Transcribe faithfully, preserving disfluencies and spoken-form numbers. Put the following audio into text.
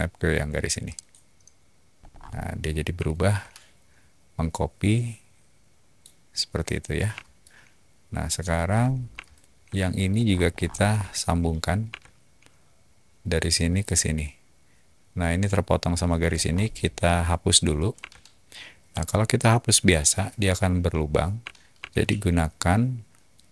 map ke yang garis ini. Nah, dia jadi berubah, mengcopy seperti itu ya. Nah, sekarang yang ini juga kita sambungkan dari sini ke sini. Nah, ini terpotong sama garis ini, kita hapus dulu. Nah, kalau kita hapus biasa, dia akan berlubang. Jadi gunakan